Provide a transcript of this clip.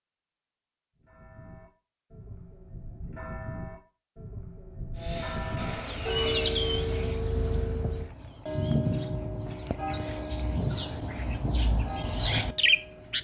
(no speech)